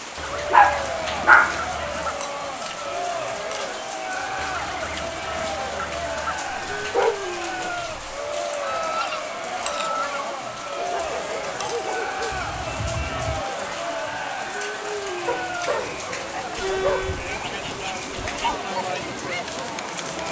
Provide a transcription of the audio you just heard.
(no speech)